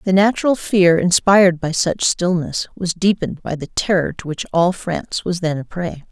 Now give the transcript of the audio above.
The natural fear inspired by such stillness was deepened by the terror to which all France was then a prey.